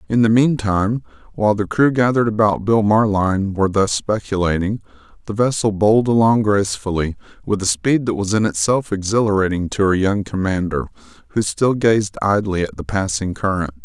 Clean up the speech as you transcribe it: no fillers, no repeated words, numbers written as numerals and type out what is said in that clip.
In the meantime, while the crew gathered about Bill Marline were thus speculating, the vessel bowled along gracefully, with a speed that was in itself exhilarating to her young commander, who still gazed idly at the passing current.